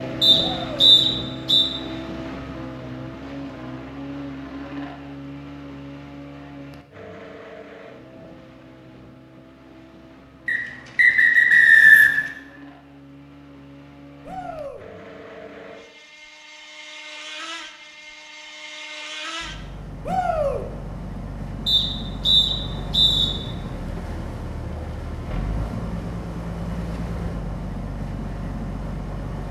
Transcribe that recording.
(no speech)